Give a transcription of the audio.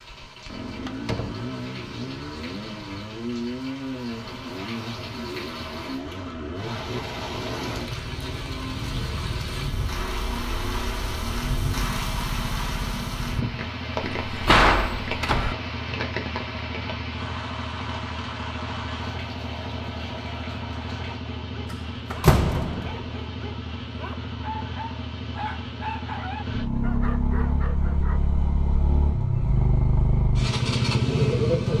(no speech)